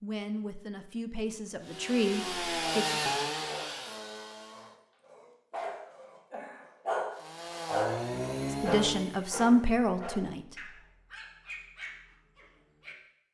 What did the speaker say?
When within a few paces of the tree, expedition of some peril tonight.